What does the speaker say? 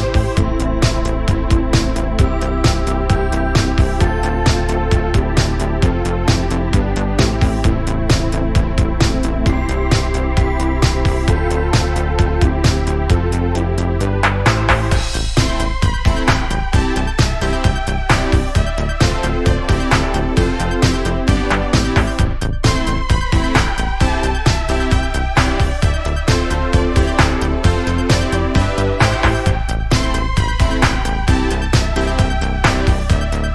(no speech)